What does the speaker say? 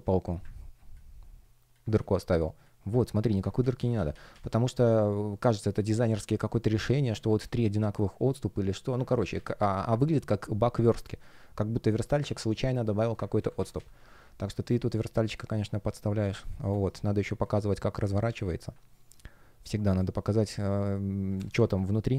палку. Дырку оставил. Вот, смотри, никакой дырки не надо. Потому что, кажется, это дизайнерское какое-то решение, что вот 3 одинаковых отступа или что. Ну, короче, выглядит как баг верстки. Как будто верстальщик случайно добавил какой-то отступ. Так что ты тут верстальщика, конечно, подставляешь. Вот, надо еще показывать, как разворачивается. Всегда надо показать, что там внутри.